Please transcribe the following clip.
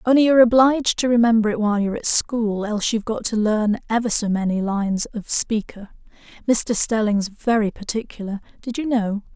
Only you're obliged to remember it while you're at school, else you've got to learn ever so many lines of Speaker. Mr. Stelling's very particular, did you know?